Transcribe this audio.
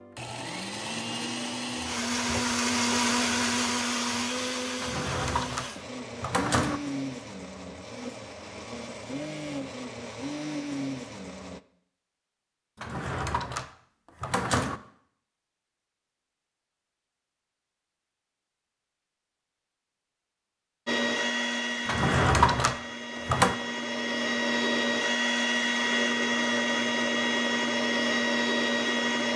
(no speech)